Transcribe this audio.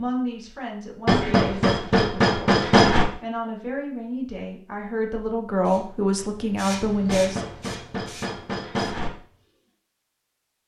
Among these friends it once was, and on a very rainy day I heard the little girl who was looking out of the windows